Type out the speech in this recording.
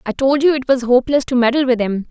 I told you it was hopeless to meddle with him.